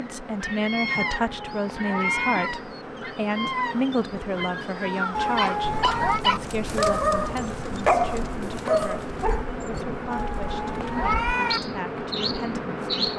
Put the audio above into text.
and manner had touched Rosemalie's heart, and, mingled with her love for her young charge, and scarcely less intense in its truth and fervor, was her fond wish to bring life first back to repentance and